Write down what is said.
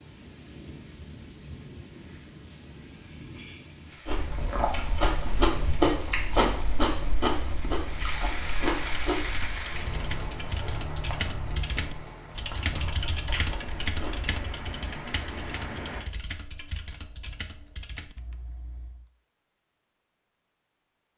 (no speech)